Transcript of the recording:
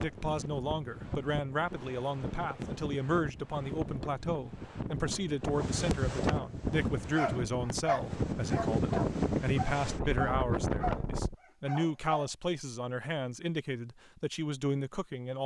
Dick paused no longer, but ran rapidly along the path until he emerged upon the open plateau and proceeded toward the center of the town. Dick withdrew to his own cell, as he called it, and he passed bitter hours there. And new callous places on her hands indicated that she was doing the cooking and all